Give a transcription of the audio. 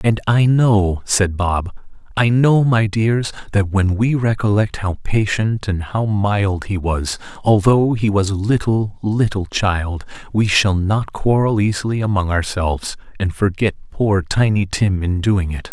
"And I know," said Bob, "I know, my dears, that when we recollect how patient and how mild he was, although he was a little child, we shall not quarrel easily among ourselves, and forget poor Tiny Tim in doing it."